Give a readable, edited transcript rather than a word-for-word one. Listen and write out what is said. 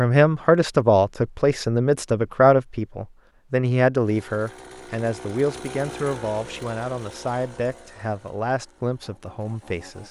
from him, hardest of all, took place in the midst of a crowd of people. Then he had to leave her, and as the wheels began to revolve, she went out on the side deck to have a last glimpse of the home faces.